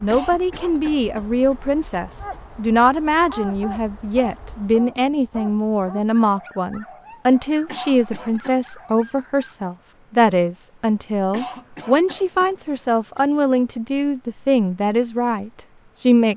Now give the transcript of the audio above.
Nobody can be a real princess. Do not imagine you have yet been anything more than a mock one, until she is a princess over herself. That is, until, when she finds herself unwilling to do the thing that is right, she may